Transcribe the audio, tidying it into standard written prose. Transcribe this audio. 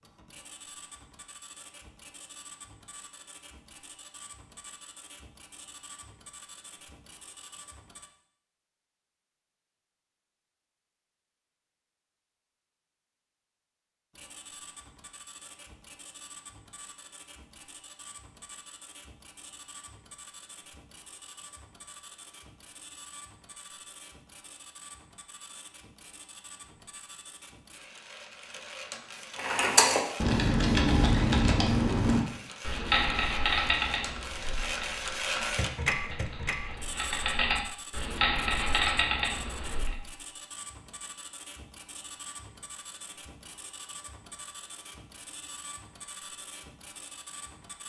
(no speech)